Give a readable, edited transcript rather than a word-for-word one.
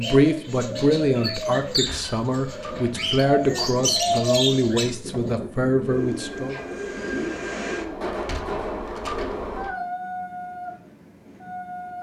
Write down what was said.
Brief but brilliant Arctic summer, which flared across the lonely wastes with a fervor which strove.